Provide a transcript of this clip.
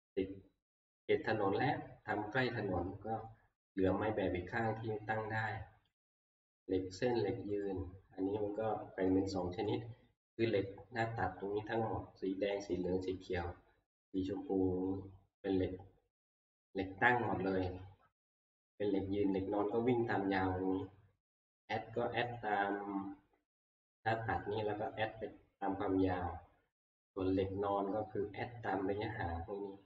ติดถนนและทำใกล้ถนนก็เหลือไม้แบบอีกข้างที่ตั้งได้เหล็กเส้นเหล็กยืนอันนี้มันก็แบ่งเป็น2ชนิดคือเหล็กหน้าตัดตรงนี้ทั้งหมดสีแดงสีเหลืองสีเขียวสีชมพูเป็นเหล็กตั้งหมดเลยเป็นเหล็กยืนเหล็กนอนก็วิ่งตามยาวตรงนี้แอดก็แอดตามหน้าตัดนี้แล้วก็แอดไปตามความยาวส่วนเหล็กนอนก็คือแอดตามระยะห่างตรงนี้